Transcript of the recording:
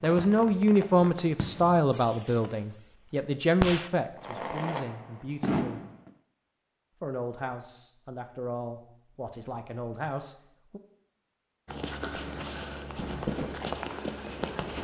There was no uniformity of style about the building, yet the general effect was pleasing and beautiful. For an old house, and after all, what is like an old house?